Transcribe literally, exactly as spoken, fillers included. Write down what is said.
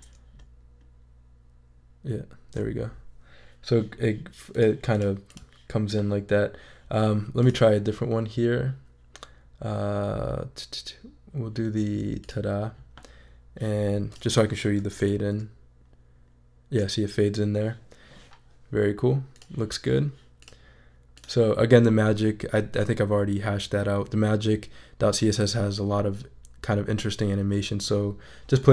Yeah, there we go. So it, it kind of comes in like that. Um, let me try a different one here. Uh, we'll do the ta-da, and just so I can show you the fade in. Yeah, see it fades in there. Very cool, looks good. So again, the magic, I, I think I've already hashed that out. The magic.css has a lot of kind of interesting animation, so just play